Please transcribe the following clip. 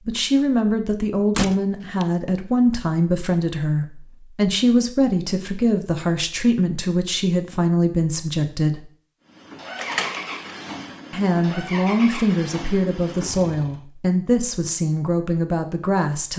But she remembered that the old woman had at one time befriended her, and she was ready to forgive the harsh treatment to which she had finally been subjected. A hand with long fingers appeared above the soil, and this was seen groping about the grass